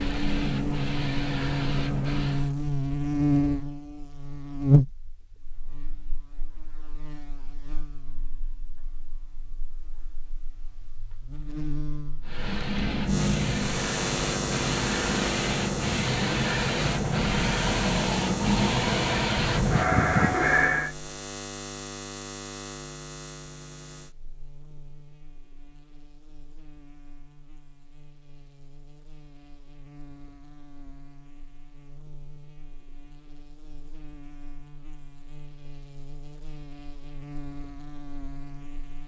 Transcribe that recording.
(no speech)